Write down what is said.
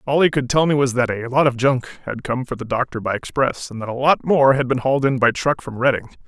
All he could tell me was that a lot of junk had come for the doctor by express, and that a lot more had been hauled in by truck from Reading.